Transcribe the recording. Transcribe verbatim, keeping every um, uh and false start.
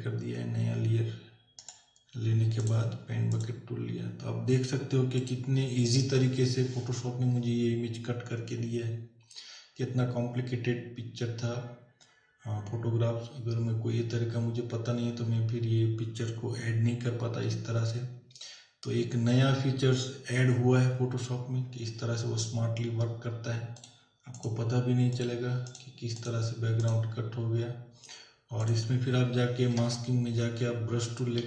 कर दिया है नया लेयर। लेने के बाद पेन बकेट टूल लिया, तो आप देख सकते हो कि कितने इजी तरीके से फोटोशॉप ने मुझे ये इमेज कट करके दिया है। कितना कॉम्प्लिकेटेड पिक्चर था फोटोग्राफ्स, अगर मैं कोई ये तरीका मुझे पता नहीं है तो मैं फिर ये पिक्चर को ऐड नहीं कर पाता इस तरह से। तो एक नया फीचर्स ऐड हुआ है फोटोशॉप में कि इस तरह से वो स्मार्टली वर्क करता है, आपको पता भी नहीं चलेगा कि किस तरह से बैकग्राउंड कट हो गया। और इसमें फिर आप जाके मास्किंग में जाके आप ब्रश टूल